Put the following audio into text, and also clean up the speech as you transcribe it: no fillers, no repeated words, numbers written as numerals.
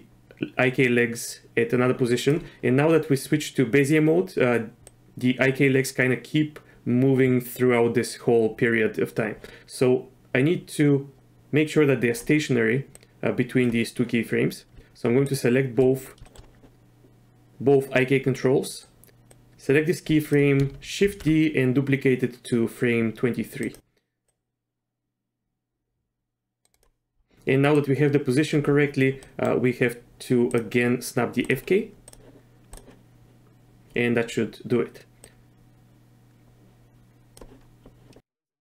IK legs at another position. And now that we switch to Bezier mode, the IK legs kind of keep moving throughout this whole period of time. So I need to make sure that they're stationary between these two keyframes. So I'm going to select both IK controls, select this keyframe, Shift D, and duplicate it to frame 23. And now that we have the position correctly, we have to again snap the FK, and that should do it.